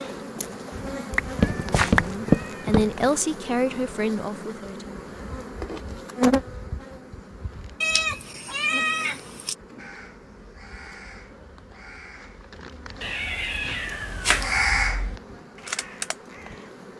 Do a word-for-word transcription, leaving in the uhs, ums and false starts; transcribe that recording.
And then Elsie carried her friend off with her too.